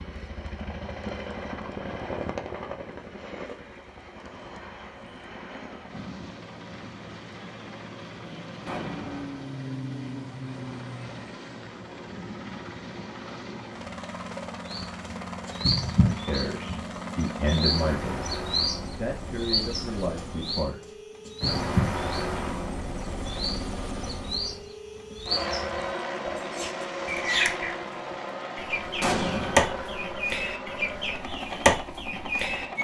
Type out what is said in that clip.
There's the end of my days. That period of her life departed.